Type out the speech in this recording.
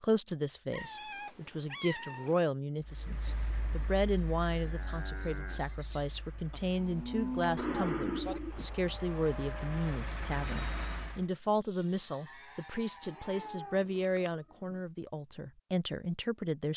Close to this vase, which was a gift of royal munificence, the bread and wine of the consecrated sacrifice were contained in 2 glass tumblers, scarcely worthy of the meanest tavern. In default of a missal, the priest had placed his breviary on a corner of the altar. Enter interpreted their